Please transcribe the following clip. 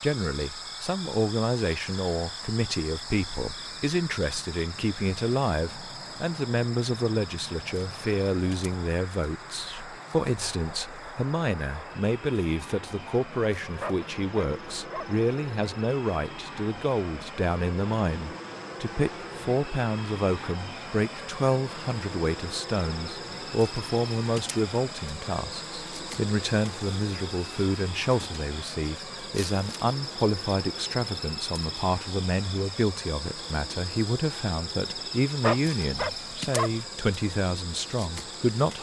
Generally, some organisation or committee of people is interested in keeping it alive, and the members of the legislature fear losing their votes. For instance, Herminer may believe that the corporation for which he works really has no right to the gold down in the mine. To pick 4 pounds of oakum, break 1,200 weight of stones, or perform the most revolting tasks in return for the miserable food and shelter they receive is an unqualified extravagance on the part of the men who are guilty of it. Matter, he would have found that even the Union, say 20,000 strong, could not